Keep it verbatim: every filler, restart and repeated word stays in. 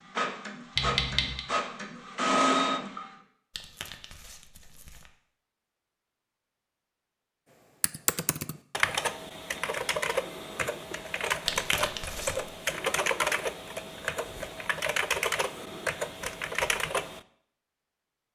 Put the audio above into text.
(no speech)